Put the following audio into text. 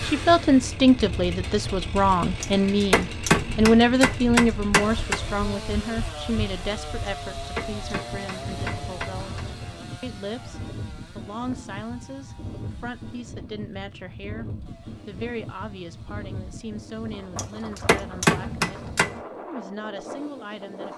She felt instinctively that this was wrong and mean, and whenever the feeling of remorse was strong within her, she made a desperate effort to please her friend and difficult relative. Straight lips, the long silences, the front piece that didn't match her hair, the very obvious parting that seemed sewn in with linen thread on black knit. There was not a single item that